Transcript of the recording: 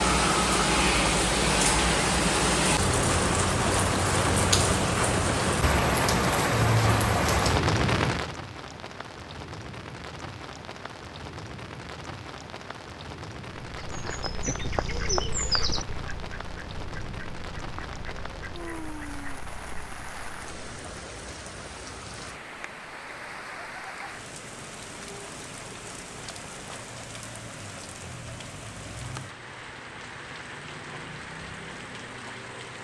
(no speech)